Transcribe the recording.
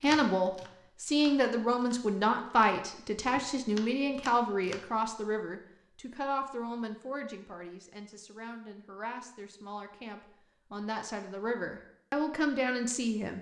Hannibal, seeing that the Romans would not fight, detached his Numidian cavalry across the river to cut off the Roman foraging parties and to surround and harass their smaller camp on that side of the river. I will come down and see him,